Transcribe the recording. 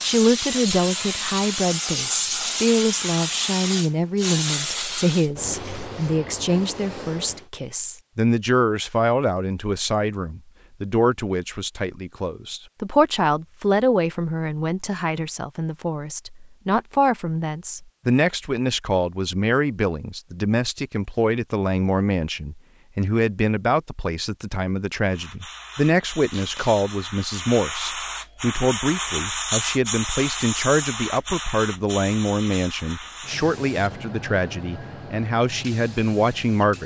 She lifted her delicate, high-bred face, fearless love shining in every lineament, to his, and they exchanged their first kiss. Then the jurors filed out into a side room, the door to which was tightly closed. The poor child fled away from her and went to hide herself in the forest, not far from thence. The next witness called was Mary Billings, the domestic employed at the Langmore mansion, and who had been about the place at the time of the tragedy. The next witness called was Mrs. Morse, who told briefly how she had been placed in charge of the upper part of the Langmore mansion shortly after the tragedy, and how she had been watching Margaret